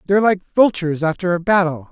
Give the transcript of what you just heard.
They're like vultures after a battle.